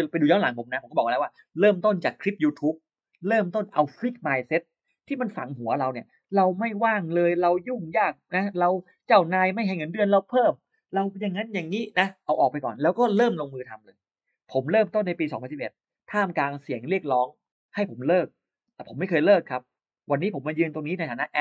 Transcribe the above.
ไปดูย้อนหลังผมนะผมก็บอกแล้วว่าเริ่มต้นจากคลิป YouTube เริ่มต้นเอา Fix Mindset ที่มันฝังหัวเราเนี่ยเราไม่ว่างเลยเรายุ่งยากนะเราเจ้านายไม่ให้เงินเดือนเราเพิ่มเราอย่างนั้นอย่างนี้นะเอาออกไปก่อนแล้วก็เริ่มลงมือทำเลยผมเริ่มต้นในปี2011ท่ามกลางเสียงเรียกร้องให้ผมเลิกแต่ผมไม่เคยเลิกครับวันนี้ผมมายืนตรงนี้ในฐานะ